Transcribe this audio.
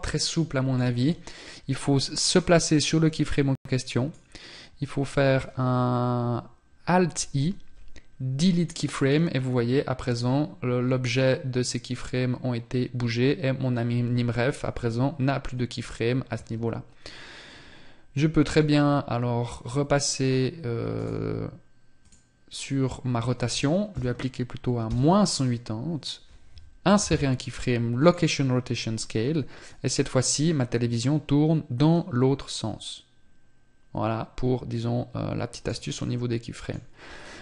très souple à mon avis. Il faut se placer sur le keyframe en question. Il faut faire un Alt-I, Delete Keyframe, et vous voyez à présent l'objet de ces keyframes ont été bougés et mon animref à présent n'a plus de keyframe à ce niveau-là. Je peux très bien alors repasser sur ma rotation, lui appliquer plutôt un -180, insérer un keyframe Location Rotation Scale, et cette fois-ci ma télévision tourne dans l'autre sens. Voilà pour, disons, la petite astuce au niveau des keyframes.